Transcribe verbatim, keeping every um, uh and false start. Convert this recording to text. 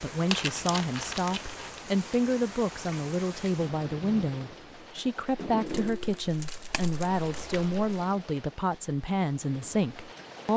But when she saw him stop and finger the books on the little table by the window, she crept back to her kitchen and rattled still more loudly the pots and pans in the sink.